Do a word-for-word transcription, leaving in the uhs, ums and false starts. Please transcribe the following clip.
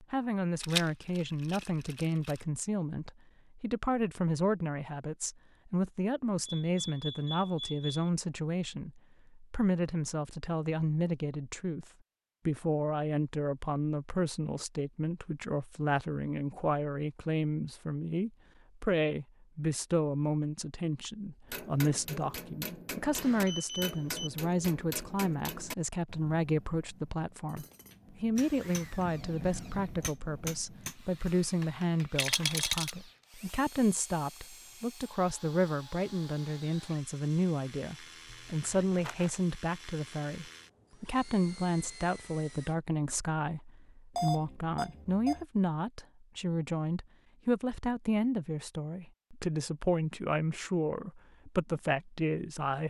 Having on this rare occasion nothing to gain by concealment, he departed from his ordinary habits, and with the utmost amazement at the novelty of his own situation, permitted himself to tell the unmitigated truth. "Before I enter upon the personal statement which your flattering inquiry claims for me, pray bestow a moment's attention on this document." The customary disturbance was rising to its climax as Captain Wragge approached the platform. He immediately replied to the best practical purpose by producing the handbill from his pocket. The captain stopped, looked across the river, brightened under the influence of a new idea, and suddenly hastened back to the ferry. The captain glanced doubtfully at the darkening sky and walked on. "No, you have not," she rejoined. "You have left out the end of your story." "To disappoint you, I am sure, but the fact is, I